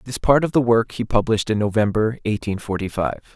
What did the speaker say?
This part of the work he published in November 1845.